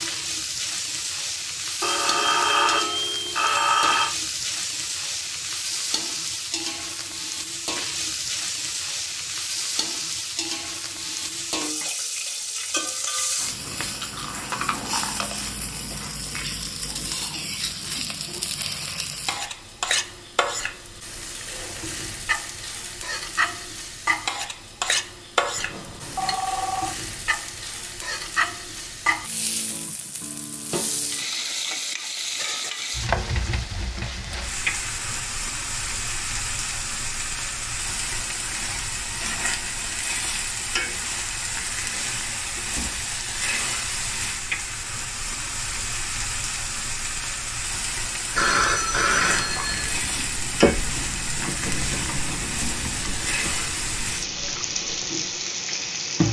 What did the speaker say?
(no speech)